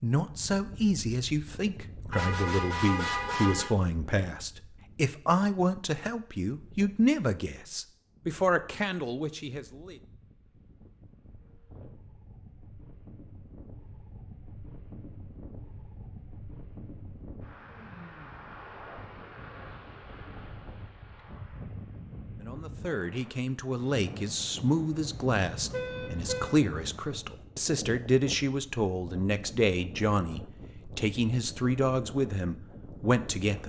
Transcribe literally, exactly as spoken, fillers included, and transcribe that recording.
"Not so easy as you think," cried the little bee who was flying past. "If I weren't to help you, you'd never guess." Before a candle which he has lit. And on the third he came to a lake as smooth as glass and as clear as crystal. His sister did as she was told, and next day Johnny, taking his three dogs with him, went to get them.